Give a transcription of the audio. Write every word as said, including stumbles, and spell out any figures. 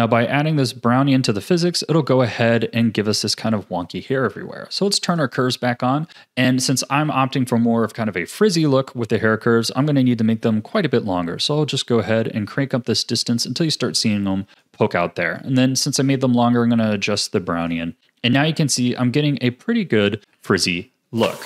Now by adding this brownie into the physics, it'll go ahead and give us this kind of wonky hair everywhere. So let's turn our curves back on. And since I'm opting for more of kind of a frizzy look with the hair curves, I'm going to need to make them quite a bit longer. So I'll just go ahead and crank up this distance until you start seeing them poke out there. And then since I made them longer, I'm going to adjust the brownie in. And now you can see I'm getting a pretty good frizzy look.